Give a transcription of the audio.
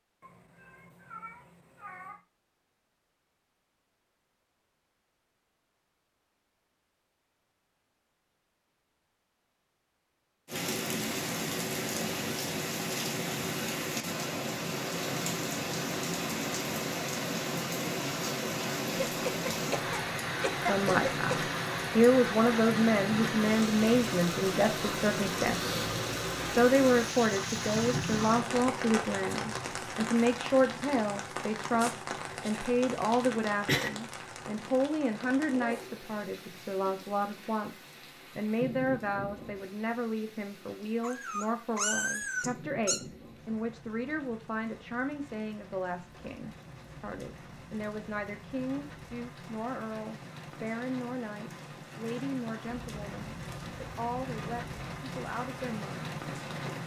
Here was one of those men who command amazement in desperate circumstances. So they were accorded to go with Sir Launcelot to his land, and to make short tale, they trust and paid all that would ask them, and wholly 100 knights departed with Sir Launcelot at once, and made their vows they would never leave him for weal nor for woe. Chapter 8, in which the reader will find a charming saying of the last king, parted, and there was neither king, duke, nor earl, baron nor knight, lady nor gentlewoman, but all who let people out of their minds.